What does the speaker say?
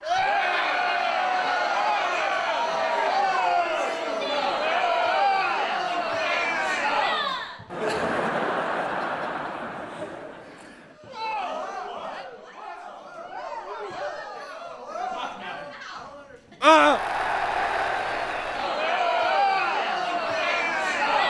(no speech)